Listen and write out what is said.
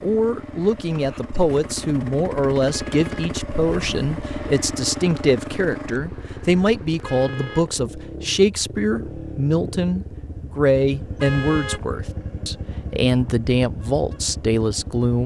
or looking at the poets who more or less give each portion its distinctive character, they might be called the books of Shakespeare, Milton, Gray, and Wordsworth, and the damp vaults, dayless gloom,